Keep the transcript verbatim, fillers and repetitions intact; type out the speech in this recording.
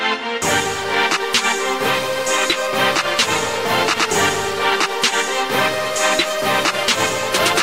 (no speech)